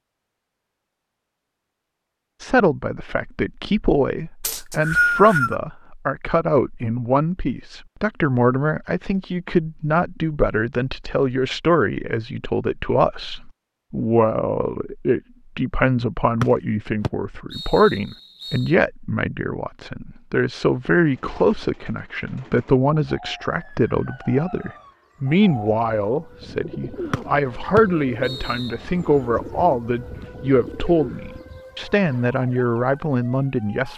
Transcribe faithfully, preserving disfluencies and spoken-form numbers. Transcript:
Settled by the fact that keep away and from the are cut out in one piece. Doctor Mortimer, I think you could not do better than to tell your story as you told it to us. Well, it depends upon what you think worth reporting. And yet, my dear Watson, there is so very close a connection that the one is extracted out of the other. Meanwhile, said he, I have hardly had time to think over all that you have told me. Understand that on your arrival in London yesterday,